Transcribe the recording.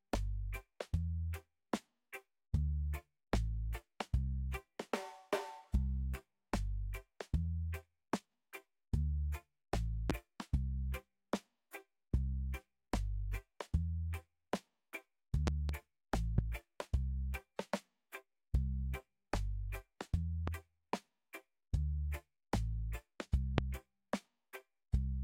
(no speech)